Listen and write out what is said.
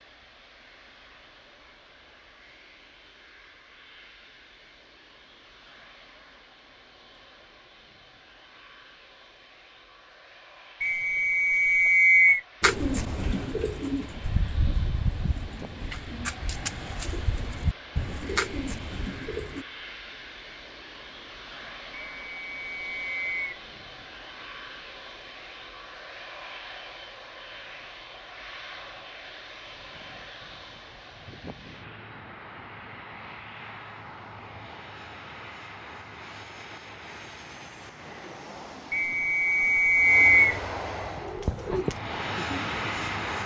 (no speech)